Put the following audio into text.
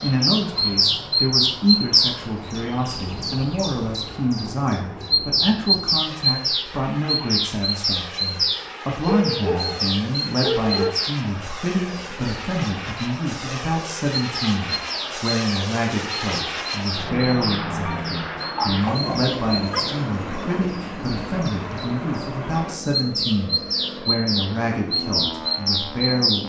In another case, there was eager sexual curiosity and a more or less keen desire, but actual contact brought no great satisfaction. A blind man came in, led by an extremely pretty but effeminate-looking youth of about 17, wearing a ragged cloak, and with bare legs and feet. Came in, led by an extremely pretty but effeminate-looking youth of about 17, wearing a ragged kilt, and with bare legs.